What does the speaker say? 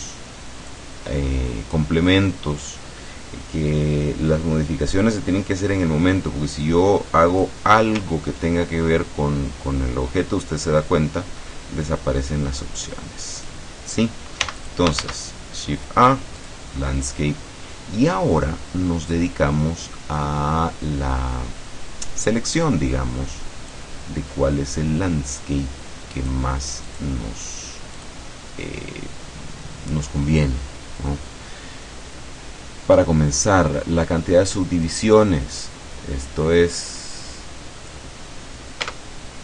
complementos, que las modificaciones se tienen que hacer en el momento, porque si yo hago algo que tenga que ver con el objeto, usted se da cuenta, desaparecen las opciones, ¿sí? Entonces Shift A, Landscape, y ahora nos dedicamos a la selección, digamos, de cuál es el landscape que más nos conviene, ¿no? Para comenzar, la cantidad de subdivisiones, esto es